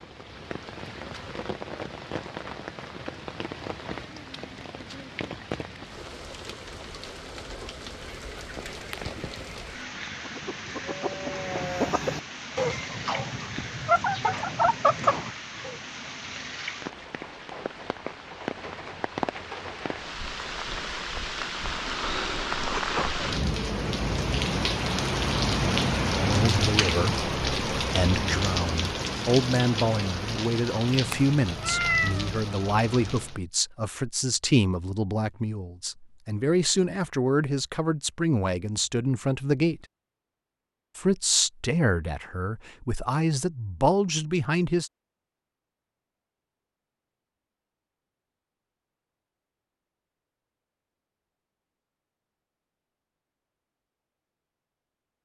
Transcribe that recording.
And drowned. Old Man Bollington waited only a few minutes when he heard the lively hoofbeats of Fritz's team of little black mules, and very soon afterward his covered spring wagon stood in front of the gate. Fritz stared at her with eyes that bulged behind his